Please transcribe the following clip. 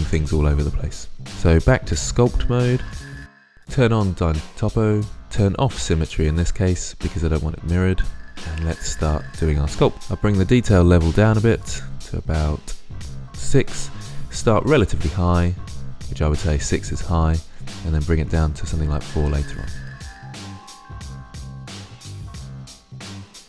things all over the place. So back to sculpt mode, turn on Dynamic Topo, turn off symmetry in this case because I don't want it mirrored, and let's start doing our sculpt. I'll bring the detail level down a bit to about 6, start relatively high, which I would say 6 is high, and then bring it down to something like 4 later on.